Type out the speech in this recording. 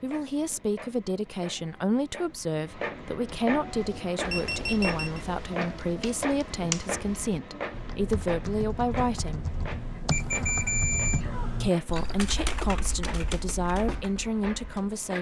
We will here speak of a dedication only to observe that we cannot dedicate a work to anyone without having previously obtained his consent, either verbally or by writing. Careful and check constantly the desire of entering into conversation